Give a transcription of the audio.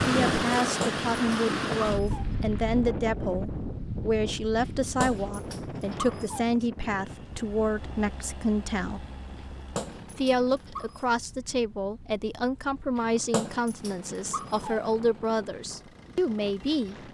We have passed the cottonwood grove and then the depot, where she left the sidewalk and took the sandy path toward Mexican Town. Thea looked across the table at the uncompromising countenances of her older brothers. You may be,